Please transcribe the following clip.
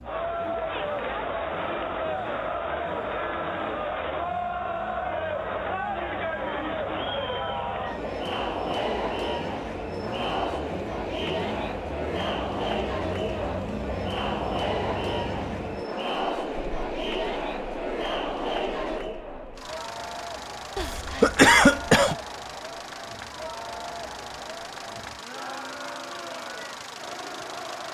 (no speech)